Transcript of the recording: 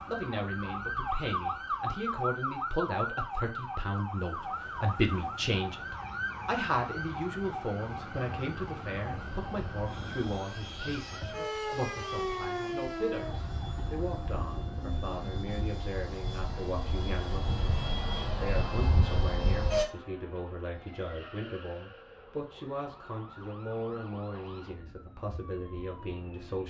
Nothing now remained but to pay me, and he accordingly pulled out a £30 note, and bid me change it. I had, in the usual forms, when I came to the fair, put my horse through all his paces, but for some time had no bidder. They walked on, her father merely observing, after watching the animal, "They are hunting somewhere near, to see the voter like to Giles Winterbourne." But she was conscious of more and more uneasiness at the possibility of being the social